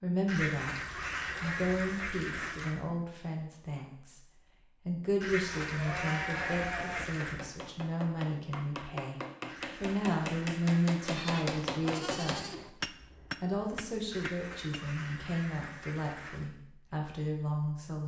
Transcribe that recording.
Remember that, and go in peace with an old friend's thanks, and good wishes in return for faithful service which no money can repay. For now there was no need to hide his real self, and all the social virtues in him came out delightfully after their long solitude.